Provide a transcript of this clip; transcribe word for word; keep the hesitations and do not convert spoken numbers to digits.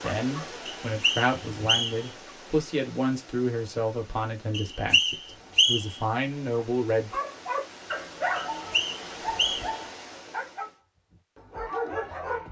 Then, when a trout was landed, Pussy at once threw herself upon it and despatched it. It was a fine, noble, red